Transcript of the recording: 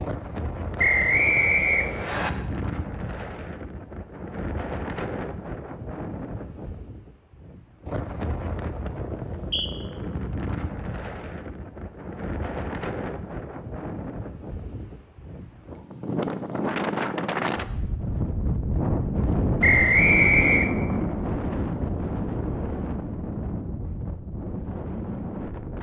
(no speech)